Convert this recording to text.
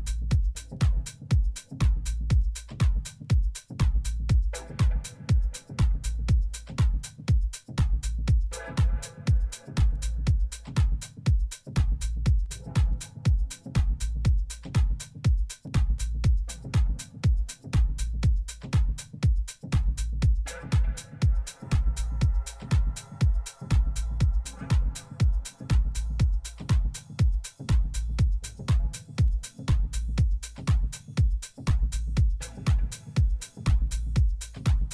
(no speech)